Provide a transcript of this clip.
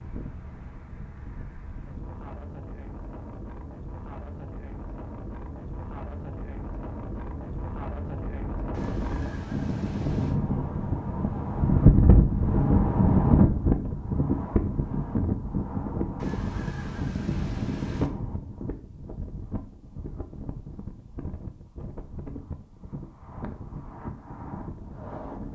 (no speech)